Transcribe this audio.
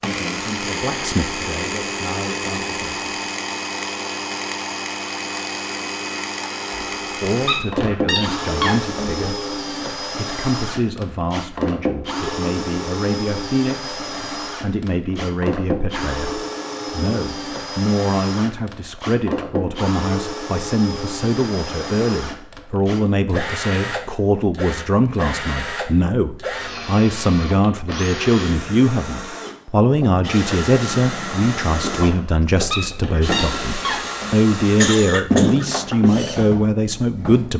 Into the blacksmith today, but no, it can't be. Or, to take a less gigantic figure, it compasses a vast region. It may be Arabia Phoenix, and it may be Arabia Petrea. No, nor I won't have discredit brought upon the house by sending for soda water early, for all the neighbour to say Caudle was drunk last night. No, I've some regard for the dear children if you haven't. Following our duty as editor, we trust we have done justice to both documents. Oh dear, at least you might go where they smoke good tobacco.